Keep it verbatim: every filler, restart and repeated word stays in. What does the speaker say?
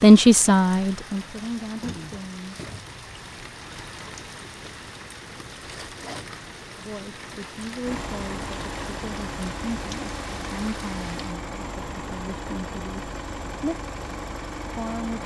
Then she sighed and putting down her spoon, voice which usually shows that the speaker has been thinking for some time and that the people listening to these lips form with